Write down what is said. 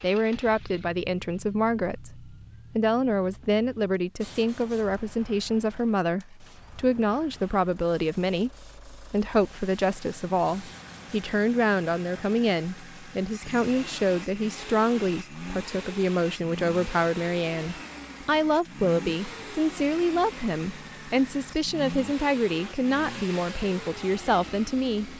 They were interrupted by the entrance of Margaret, and Elinor was then at liberty to think over the representations of her mother, to acknowledge the probability of many, and hope for the justice of all. He turned round on their coming in, and his countenance showed that he strongly partook of the emotion which overpowered Marianne. "I love Willoughby, sincerely love him, and suspicion of his integrity cannot be more painful to yourself than to me.